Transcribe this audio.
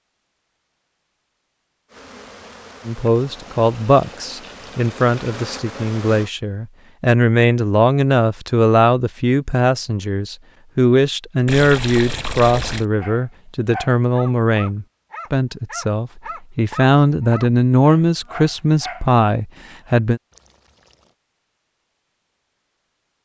Post called Bucks in front of the Stickeen Glacier, and remained long enough to allow the few passengers who wished a nearer view to cross the river to the terminal moraine. Spent itself, he found that an enormous Christmas pie had been